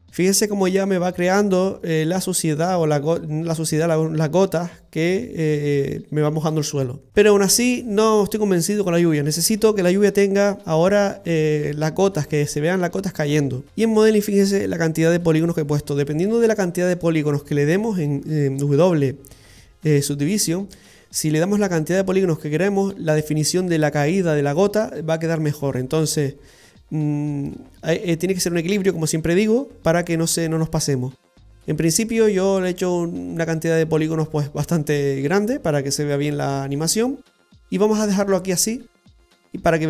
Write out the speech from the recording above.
Fíjense cómo ya me va creando la suciedad o las gotas que me va mojando el suelo. Pero aún así no estoy convencido con la lluvia. Necesito que la lluvia tenga ahora las gotas, que se vean las gotas cayendo. Y en Modeling fíjense la cantidad de polígonos que he puesto. Dependiendo de la cantidad de polígonos que le demos en W Subdivision, si le damos la cantidad de polígonos que queremos, la definición de la caída de la gota va a quedar mejor. Entonces tiene que ser un equilibrio, como siempre digo, para que no nos pasemos. En principio yo le he hecho una cantidad de polígonos pues bastante grande para que se vea bien la animación, y vamos a dejarlo aquí así y para que